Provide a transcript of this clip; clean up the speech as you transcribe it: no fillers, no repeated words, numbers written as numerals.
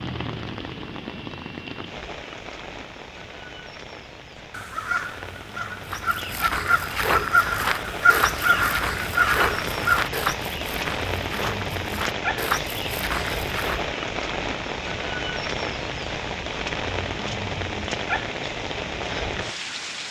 (no speech)